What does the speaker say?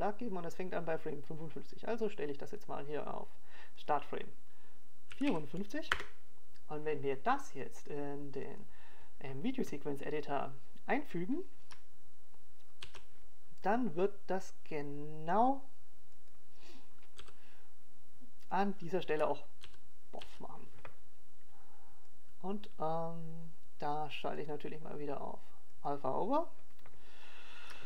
nachgeben und es fängt an bei Frame 55. Also stelle ich das jetzt mal hier auf Startframe 54. Und wenn wir das jetzt in den Video Sequence Editor einfügen, dann wird das genau an dieser Stelle auch Boff machen. Und da schalte ich natürlich mal wieder auf Alpha Over.